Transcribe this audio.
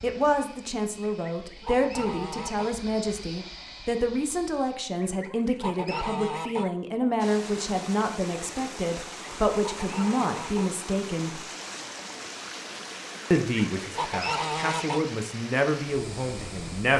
It was, the Chancellor wrote, their duty to tell His Majesty that the recent elections had indicated a public feeling in a manner which had not been expected, but which could not be mistaken. The deed which is past, Castlewood must never be a home to him, never.